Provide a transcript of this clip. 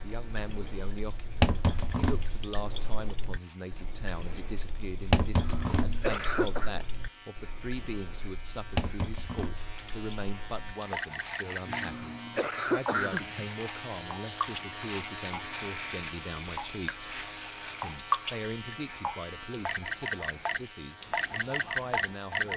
The young man was the only occupant. He looked for the last time upon his native town as it disappeared in the distance, and thanked God that, of the 3 beings who had suffered through his fault, there remained but one of them still unhappy. Gradually I became more calm, and less bitter tears began to course gently down my cheeks. They are interdicted by the police in civilized cities, and no cries are now heard